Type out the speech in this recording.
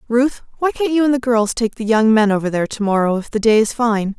Ruth, why can't you and the girls take the young men over there tomorrow if the day is fine?